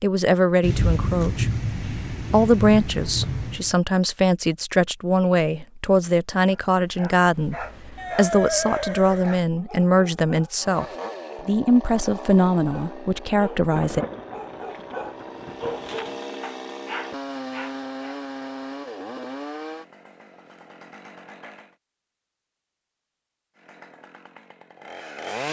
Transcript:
it was ever ready to encroach. All the branches she sometimes fancied stretched one way towards their tiny cottage and garden, as though it sought to draw them in and merge them in itself. The impressive phenomena which characterize it.